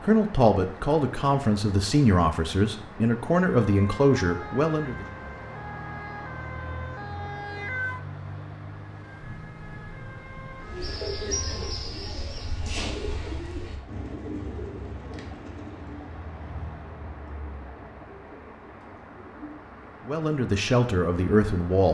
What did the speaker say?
Colonel Talbot called a conference of the senior officers in a corner of the enclosure well under the... well under the shelter of the earthen wall.